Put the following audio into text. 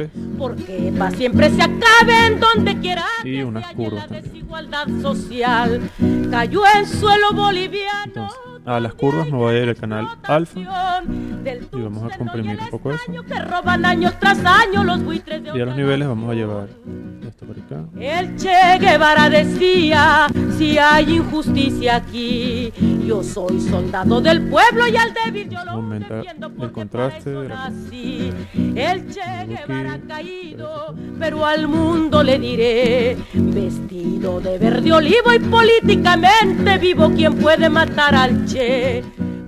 Porque para siempre se acaben donde quiera que se haya la desigualdad social. Cayó en suelo boliviano. Entonces, a las curvas me voy a ir al canal alfa y vamos a comprimir un poco eso. Que roban años tras años los buitres de y a los niveles vamos a llevar esto por acá. El Che Guevara decía: si hay injusticia aquí, yo soy soldado del pueblo y al débil yo lo defiendo. El contraste de la... El Che Guevara ha caído, pero al mundo le diré: vestido de verde olivo y políticamente vivo, ¿quién puede matar al Che?